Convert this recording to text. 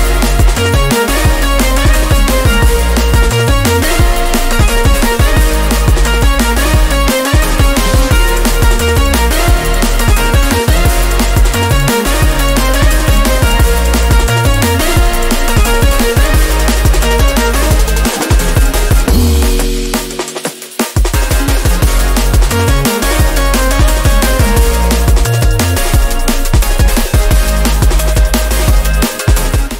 (no speech)